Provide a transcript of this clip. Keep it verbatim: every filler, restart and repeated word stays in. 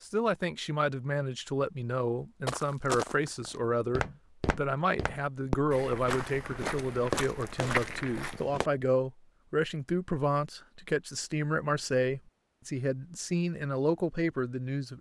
Still, I think she might have managed to let me know, in some periphrasis or other, that I might have the girl if I would take her to Philadelphia or Timbuktu. So off I go, rushing through Provence to catch the steamer at Marseille. He had seen in a local paper the news of